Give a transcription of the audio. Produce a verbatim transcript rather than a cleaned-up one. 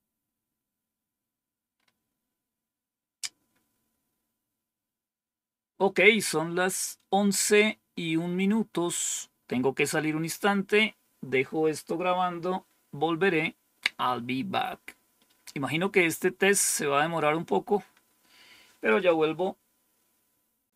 Ok, son las once y un minutos. Tengo que salir un instante. Dejo esto grabando. Volveré. I'll be back. Imagino que este test se va a demorar un poco, pero ya vuelvo.